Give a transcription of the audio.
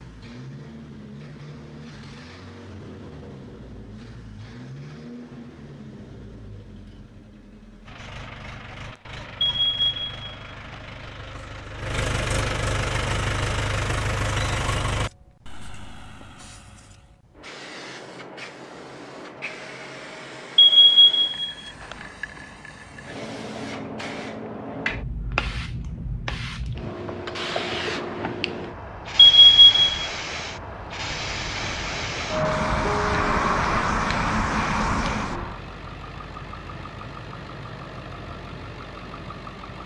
(no speech)